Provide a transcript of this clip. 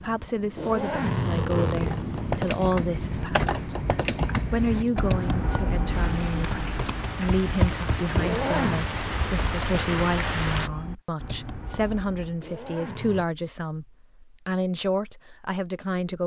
Perhaps it is for the best that I go there, till all this is past. When are you going to enter our new palace, and leave Hintock behind forever, with the pretty wife on your arm? Much. 750 is too large a sum, and in short, I have declined to go